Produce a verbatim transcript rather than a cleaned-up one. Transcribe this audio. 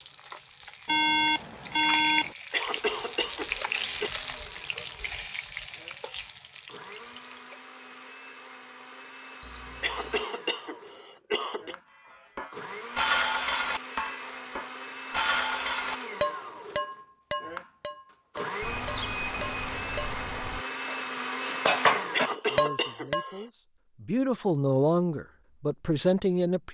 Naples, beautiful no longer, but presenting an appearance